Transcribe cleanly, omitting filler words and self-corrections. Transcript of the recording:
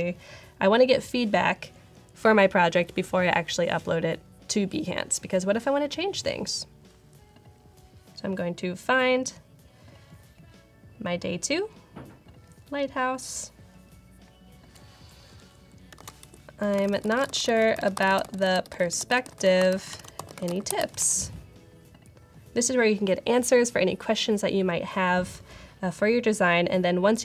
I want to get feedback for my project before I actually upload it to Behance, because what if I want to change things? So I'm going to find my day 2 lighthouse. I'm not sure about the perspective. Any tips? This is where you can get answers for any questions that you might have for your design, and then once